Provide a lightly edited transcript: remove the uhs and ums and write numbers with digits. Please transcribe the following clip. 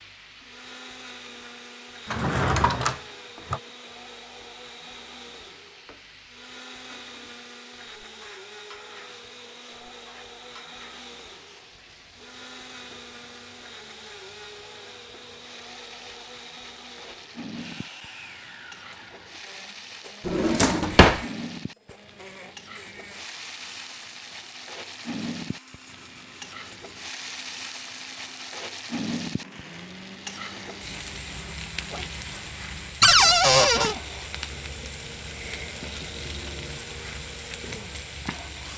(no speech)